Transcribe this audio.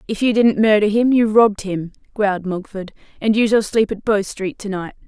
"If you didn't murder him, you robbed him," growled Mogford, "and you shall sleep at Bow Street tonight."